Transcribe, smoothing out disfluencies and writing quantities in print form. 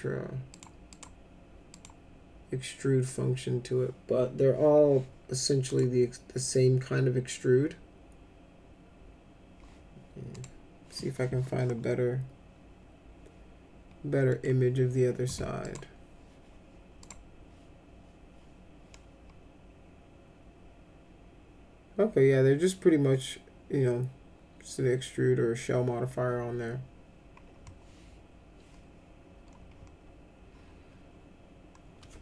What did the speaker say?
extrude function to it, but they're all essentially the same kind of extrude. See if I can find a better image of the other side. Okay, yeah, they're just pretty much, you know, just an extrude or a shell modifier on there.